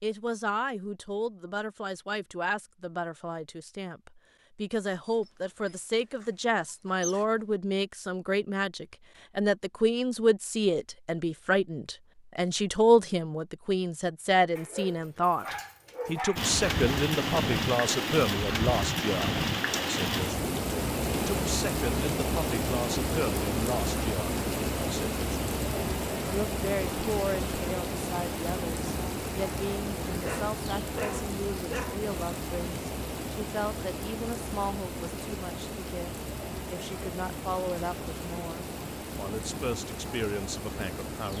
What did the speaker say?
It was I who told the butterfly's wife to ask the butterfly to stamp, because I hoped that for the sake of the jest my lord would make some great magic, and that the queens would see it and be frightened. And she told him what the queens had said and seen and thought. He took second in the puppy class at Birmingham last year, said Richard. He took second in the puppy class at Birmingham last year, said Richard. He looked very poor and pale beside the others, yet being in the self-sacrificing mood which real love brings, she felt that even a small hope was too much to give, if she could not follow it up with more. While its first experience of a pack of hounds